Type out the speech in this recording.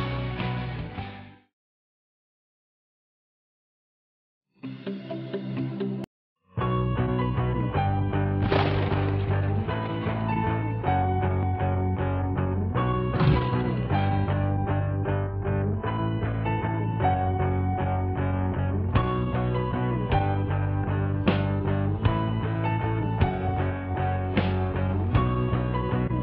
(no speech)